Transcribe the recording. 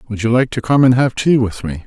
Would you like to come and have tea with me?